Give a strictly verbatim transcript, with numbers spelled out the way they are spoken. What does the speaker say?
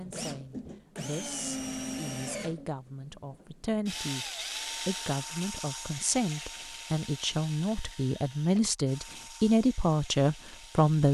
and saying, this is a government of fraternity, a government of consent, and it shall not be administered in a departure from those